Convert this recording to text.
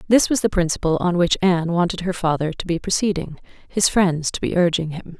This was the principle on which Anne wanted her father to be proceeding, his friends to be urging him.